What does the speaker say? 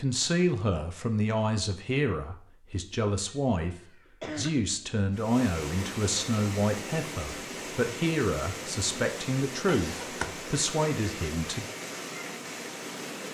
conceal her from the eyes of Hera, his jealous wife, Zeus turned Io into a snow-white heifer, but Hera, suspecting the truth, persuaded him to